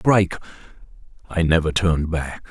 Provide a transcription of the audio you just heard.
break. I never turned back.